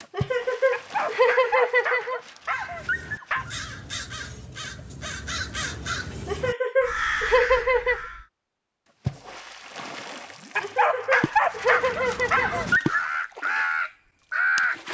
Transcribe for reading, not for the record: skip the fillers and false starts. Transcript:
(no speech)